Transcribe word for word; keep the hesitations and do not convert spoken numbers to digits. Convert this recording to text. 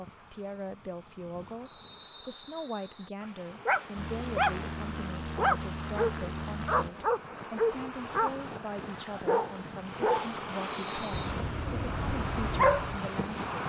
of Tierra del Fuego, the snow-white gander, invariably accompanied by his brown-coat consort, and standing close by each other on some distant rocky point, is a common feature in the landscape.